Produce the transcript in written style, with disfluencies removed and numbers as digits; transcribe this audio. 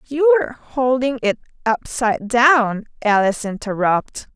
You're holding it upside down, Alice interrupted.